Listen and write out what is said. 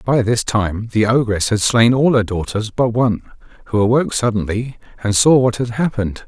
By this time the ogress had slain all her daughters but one, who awoke suddenly and saw what had happened.